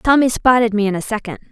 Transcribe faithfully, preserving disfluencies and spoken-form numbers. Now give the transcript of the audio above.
Tommy spotted me in a second.